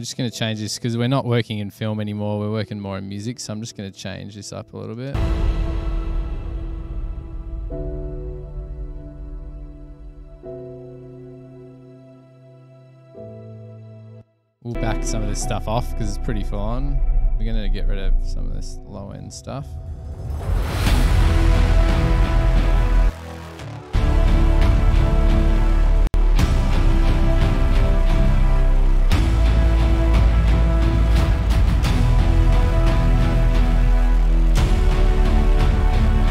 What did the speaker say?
I'm just going to change this because we're not working in film anymore. We're working more in music. So I'm just going to change this up a little bit. We'll back some of this stuff off because it's pretty full on. We're going to get rid of some of this low end stuff.